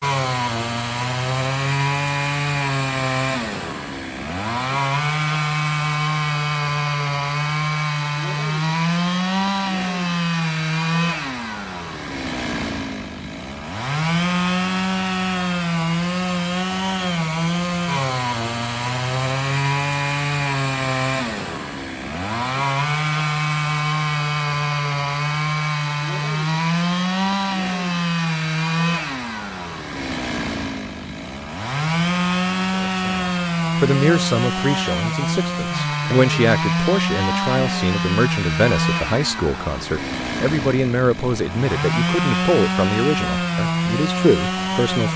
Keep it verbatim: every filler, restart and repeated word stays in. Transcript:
for the mere sum of three shillings and sixpence. And when she acted Portia in the trial scene of The Merchant of Venice at the high school concert, everybody in Mariposa admitted that you couldn't pull it from the original. It is true, personal